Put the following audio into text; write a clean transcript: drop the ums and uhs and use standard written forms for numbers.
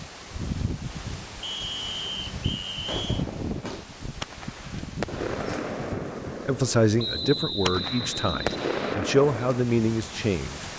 emphasizing a different word each time and show how the meaning is changed